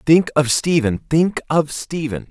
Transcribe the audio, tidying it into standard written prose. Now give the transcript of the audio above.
Think of Stephen. Think of Stephen.